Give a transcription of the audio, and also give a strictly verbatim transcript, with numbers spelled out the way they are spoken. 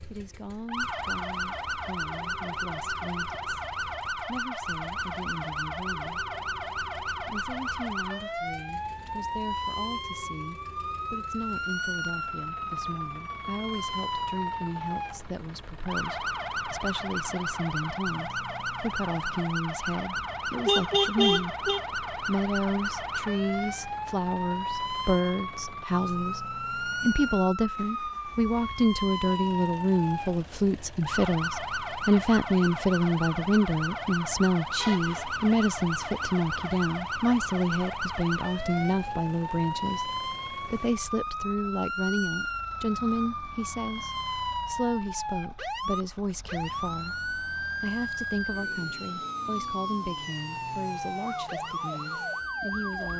It is gone, gone, gone, northwest Atlantis. Never say again did you hear. In seventeen ninety-three, it was there for all to see, but it's not in Philadelphia this morning. I always helped drink any healths that was proposed, especially Citizen Danton's, who cut off King Louis's head. It was like a dream. Meadows, trees, flowers, birds, houses, and people all different. We walked into a dirty little room full of flutes and fiddles, and a fat man fiddling by the window in the smell of cheese and medicines fit to knock you down. My silly head was banged often enough by low branches, but they slipped through like running elk. Gentlemen, he says. Slow he spoke, but his voice carried far. I have to think of our country. Always called him Big Hand, for he was a large-fisted man, and he was always